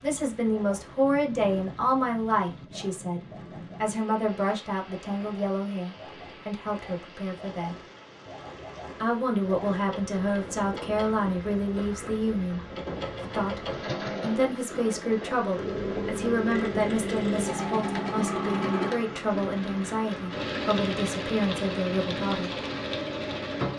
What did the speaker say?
"This has been the most horrid day in all my life," she said, as her mother brushed out the tangled yellow hair and helped her prepare for bed. "I wonder what will happen to her if South Carolina really leaves the Union," he thought, and then his face grew troubled as he remembered that Mr. and Mrs. Fulton must be in great trouble and anxiety over the disappearance of their little daughter.